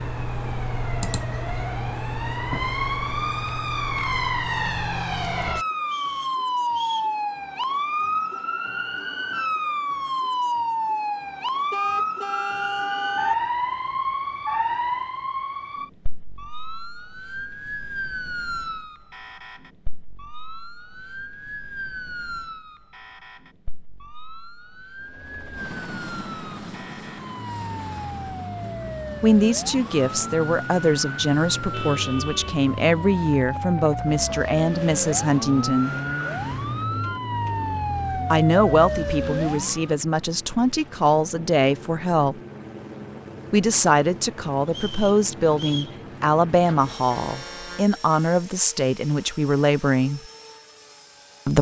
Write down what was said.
Between these two gifts there were others of generous proportions which came every year from both Mr. and Mrs. Huntington. I know wealthy people who receive as much as 20 calls a day for help. We decided to call the proposed building Alabama Hall in honor of the state in which we were laboring.